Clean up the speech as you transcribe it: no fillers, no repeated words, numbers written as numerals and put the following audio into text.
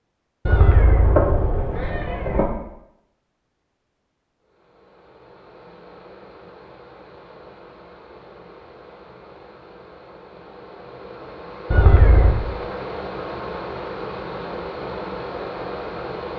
(no speech)